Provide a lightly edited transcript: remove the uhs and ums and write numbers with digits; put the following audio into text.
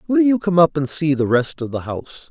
Will you come up and see the rest of the house?